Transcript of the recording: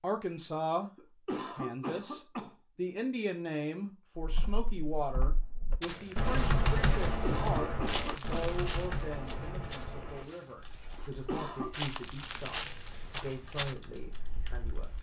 Arkansas, Kansas. The Indian name for smoky water with the French prefix arc, bow or bend in the principal river. Je pense que c'est ça. They silently handiwork.